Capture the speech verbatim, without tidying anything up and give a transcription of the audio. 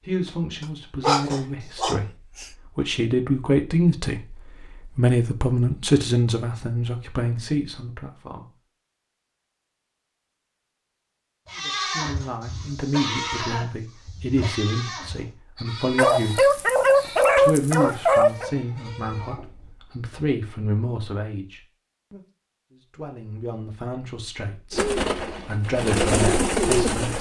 Hugh's function was to preside over history, which he did with great dignity, many of the prominent citizens of Athens occupying seats on the platform. The line intermediate between the idiosyncrasy and the folly of youth, two removed from the sin of manhood, and three from remorse of age. His dwelling beyond the financial straits, and dreaded by